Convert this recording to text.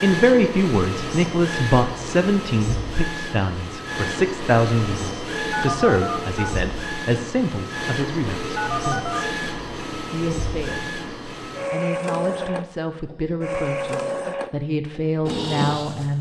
In very few words, Nicholas bought 17 picked stallions for 6,000 rubles to serve, as he said, as samples of his revenge. He has failed, and he acknowledged to himself with bitter reproaches that he had failed now and